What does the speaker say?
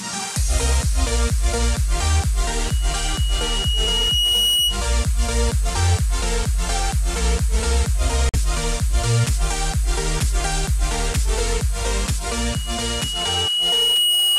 (no speech)